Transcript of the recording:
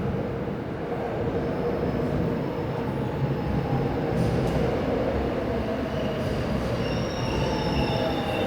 (no speech)